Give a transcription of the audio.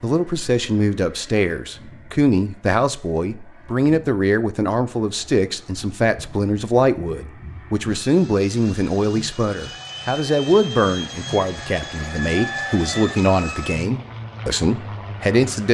The little procession moved upstairs, Cooney, the houseboy, bringing up the rear with an armful of sticks and some fat splinters of lightwood, which were soon blazing with an oily sputter. "How does that wood burn?" inquired the captain of the mate, who was looking on at the game. "Listen," had incidentally